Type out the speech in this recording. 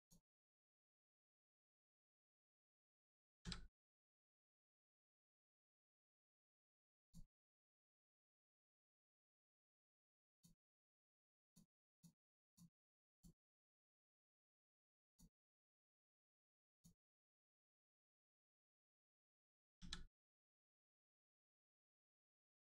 (no speech)